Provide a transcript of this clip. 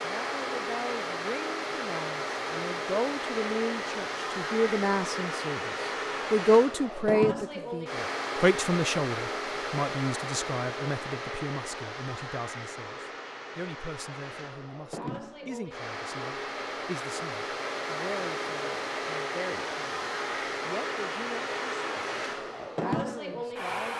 After the bells ring for Mass, and we go to the main church to hear the Mass in service. We go to pray at the cathedral. Quaked from the shoulder might be used to describe the method of the pure muscular and what he does himself. The only person, therefore, whom the muscular is inclined to snub is the snub. Very sad and very kind. Yet they do not persist. Rather than strive